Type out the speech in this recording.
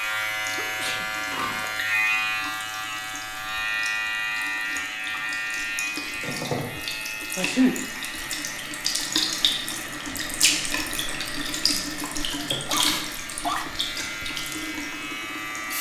(no speech)